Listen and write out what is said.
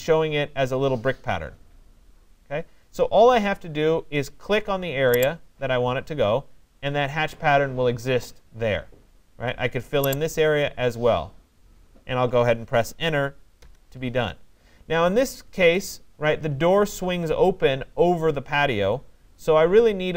showing it as a little brick pattern. Okay? So all I have to do is click on the area that I want it to go, and that hatch pattern will exist there. Right? I could fill in this area as well. And I'll go ahead and press Enter to be done. Now in this case, right, the door swings open over the patio, so I really need